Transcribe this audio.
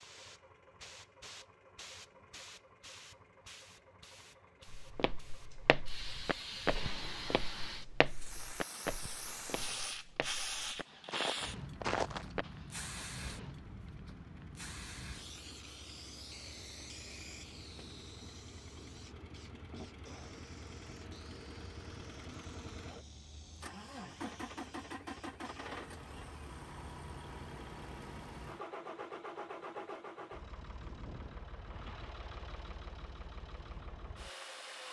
(no speech)